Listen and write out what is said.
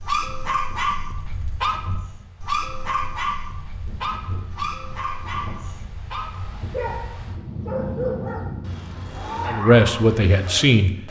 The rest what they had seen